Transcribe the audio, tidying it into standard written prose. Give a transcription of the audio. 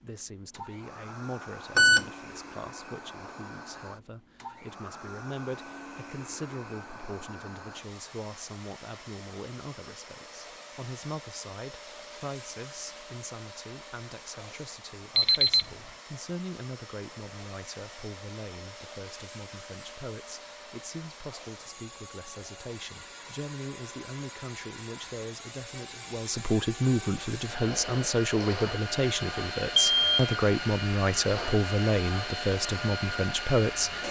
This seems to be a moderate estimate for this class, which includes, however, it must be remembered, a considerable proportion of individuals who are somewhat abnormal in other respects. On his mother's side, phthisis, insanity, and eccentricity are traceable. Concerning another great modern writer, Paul Verlaine, the first of modern French poets, it seems possible to speak with less hesitation. Germany is the only country in which there is a definite, well-supported movement for the defence and social rehabilitation of inverts. Another great modern writer, Paul Verlaine, the first of modern French poets,